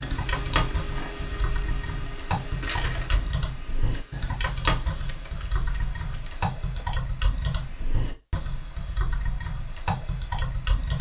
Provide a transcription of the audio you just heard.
(no speech)